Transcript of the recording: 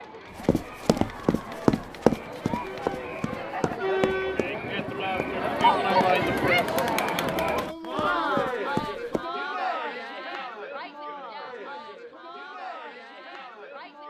(no speech)